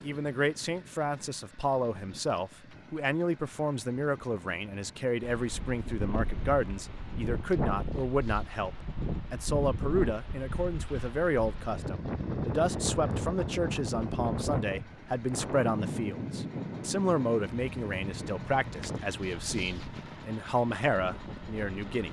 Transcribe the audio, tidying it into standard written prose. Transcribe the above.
Even the great St. Francis of Paolo himself, who annually performs the miracle of rain and is carried every spring through the market gardens, either could not or would not help. At Sola Peruta, in accordance with a very old custom, the dust swept from the churches on Palm Sunday had been spread on the fields. A similar mode of making rain is still practiced, as we have seen, in Halmahera, near New Guinea.